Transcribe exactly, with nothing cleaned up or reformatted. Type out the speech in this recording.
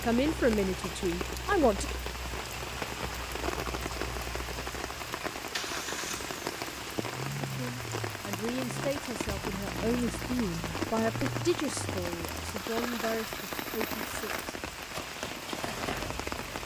Come in for a minute or two. I want to... and reinstate herself in her own esteem by a prodigious story of Sir John Beresford's potent six.